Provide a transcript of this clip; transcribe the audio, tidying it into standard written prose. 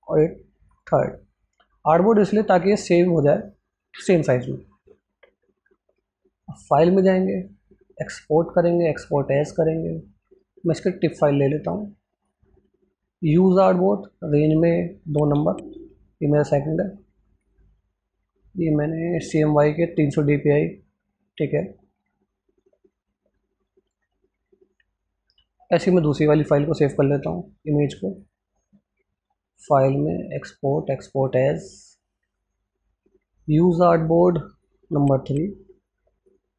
और एक third. 8 board इसलिए ताकि ये सेव हो जाए सेम साइज में। फाइल में जाएंगे, एक्सपोर्ट करेंगे, एक्सपोर्ट एज करेंगे। मैं इसकी टिप फाइल ले लेता हूँ। यूज़ आर्टबोर्ड, रेंज में 2 नंबर, ये मेरा सेकंड है। ये मैंने CMY के 300 DPI, ठीक है। ऐसे मैं दूसरी वाली फाइल को सेव कर लेता हूँ, इमेज को। फाइल में export, export as, use artboard number 3,